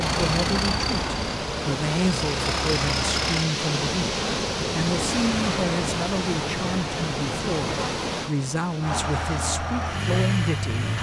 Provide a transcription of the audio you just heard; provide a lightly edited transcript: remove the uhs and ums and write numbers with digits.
Whenever we treat, the rays of the fragrance stream from the deep, and the sea, where his melody charmed me before, resounds with his sweet flowing ditty.